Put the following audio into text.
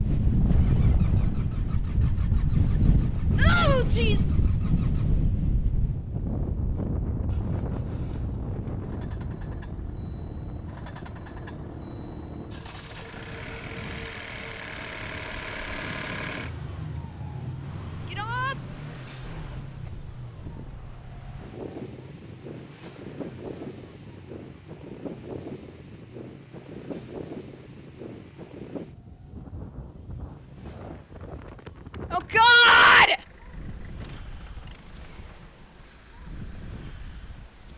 Oh, jeez! Get off! Oh, God!